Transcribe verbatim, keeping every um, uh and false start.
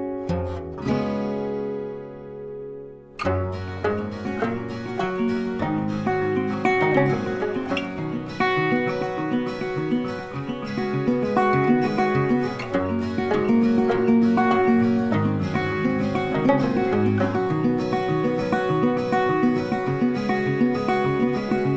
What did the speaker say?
(no speech)